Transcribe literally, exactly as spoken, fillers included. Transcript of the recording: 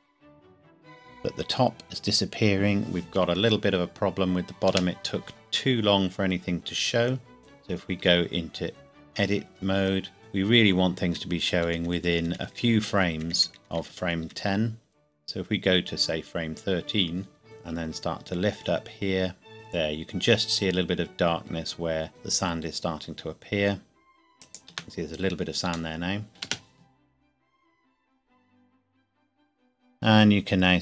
But the top is disappearing. We've got a little bit of a problem with the bottom. It took too long for anything to show. So if we go into edit mode, we really want things to be showing within a few frames of frame ten. So if we go to say frame thirteen and then start to lift up here, there you can just see a little bit of darkness where the sand is starting to appear. You can see there's a little bit of sand there now. And you can now